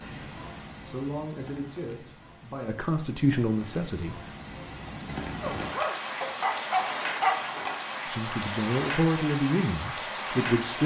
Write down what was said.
so long as it exists by a constitutional necessity to the general authority of the Union, it would still